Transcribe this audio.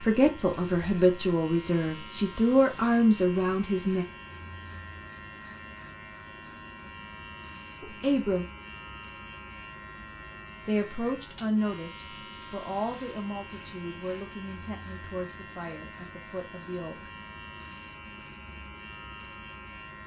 Forgetful of her habitual reserve, she threw her arms around his neck. "Abram." They approached unnoticed, for all the multitude were looking intently towards the fire at the foot of the oak.